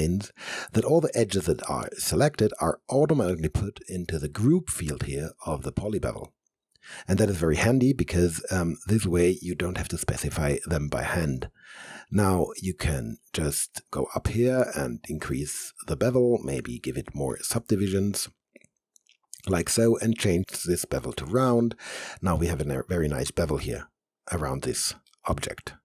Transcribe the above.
means that all the edges that are selected are automatically put into the group field here of the polybevel. And that is very handy because this way you don't have to specify them by hand. Now you can just go up here and increase the bevel, maybe give it more subdivisions, like so, and change this bevel to round. Now we have a very nice bevel here around this object.